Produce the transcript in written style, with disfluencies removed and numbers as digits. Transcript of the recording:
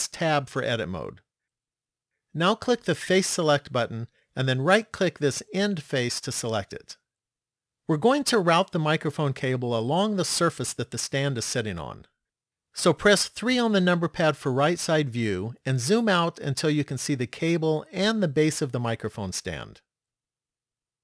tab for edit mode. Now click the Face Select button and then right-click this end face to select it. We're going to route the microphone cable along the surface that the stand is sitting on. So press 3 on the number pad for right side view and zoom out until you can see the cable and the base of the microphone stand.